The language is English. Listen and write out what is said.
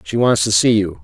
She wants to see you.